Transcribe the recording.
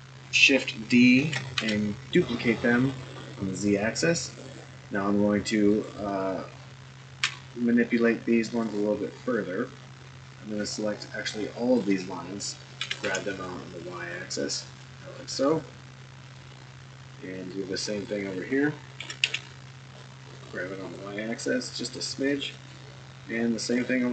Shift D and duplicate them on the Z-axis. Now I'm going to manipulate these ones a little bit further. I'm going to select actually all of these lines, grab them out on the Y-axis, like so, and do the same thing over here. Grab it on the Y-axis, just a smidge, and the same thing over